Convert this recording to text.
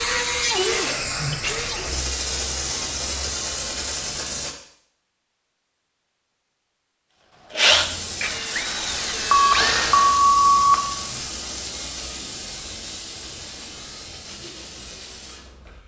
(no speech)